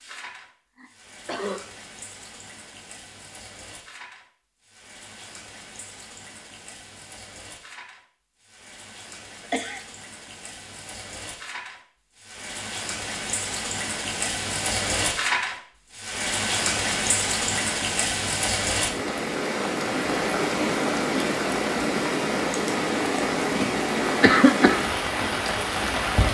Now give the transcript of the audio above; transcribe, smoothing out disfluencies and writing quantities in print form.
(no speech)